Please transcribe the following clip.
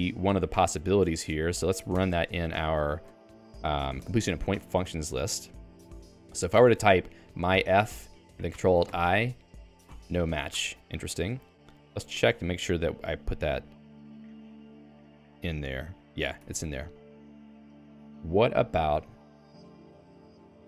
one of the possibilities here. So let's run that in our completion of point functions list. So if I were to type myf and then Control-Alt-I, no match. Interesting. Let's check to make sure that I put that in there. Yeah, it's in there. What about